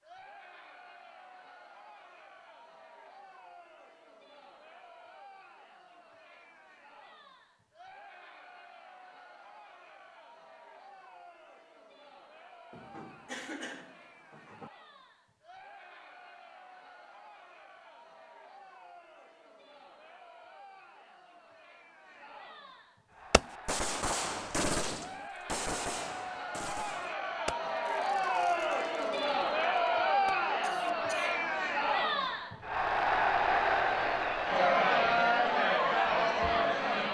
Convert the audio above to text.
(no speech)